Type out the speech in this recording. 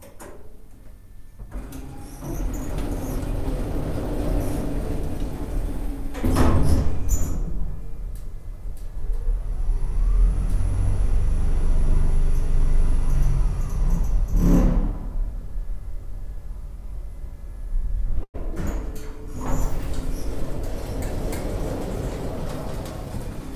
(no speech)